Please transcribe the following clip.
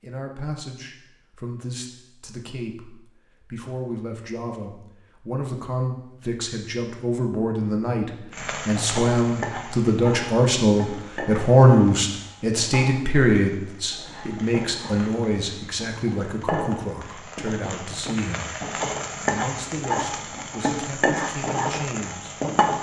In our passage from this to the Cape, before we left Java, one of the convicts had jumped overboard in the night and swam to the Dutch arsenal at Hornroost. At stated periods, it makes a noise exactly like a cuckoo clock. Turned out to see him. Amongst the rest was a captive king in chains.